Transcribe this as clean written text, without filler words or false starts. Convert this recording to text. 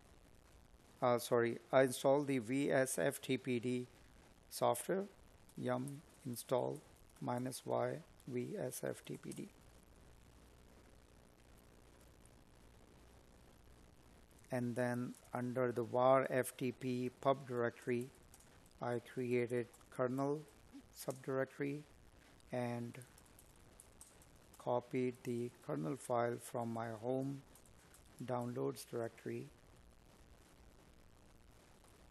I installed the VSFTPD software. Yum install -y VSFTPD. And then under the var ftp pub directory, I created kernel subdirectory and copied the kernel file from my home downloads directory